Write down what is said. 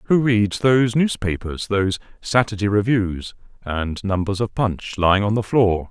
Who reads those newspapers, those Saturday reviews, and numbers of Punch lying on the floor?